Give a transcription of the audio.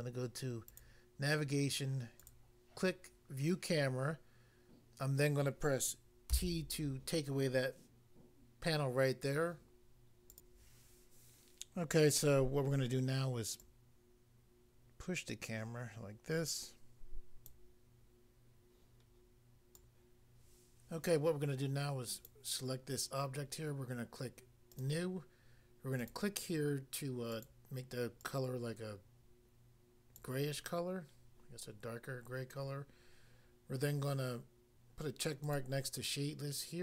going to go to navigation, click view camera. I'm then going to press T to take away that panel right there. Okay, so what we're going to do now is push the camera like this. Okay, what we're going to do now is select this object here. We're going to click new. We're going to click here to make the color like a grayish color. I guess a darker gray color. We're then going to put a check mark next to shapeless here.